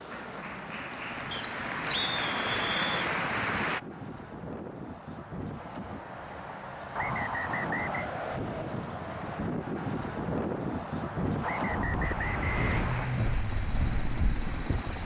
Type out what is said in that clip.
(no speech)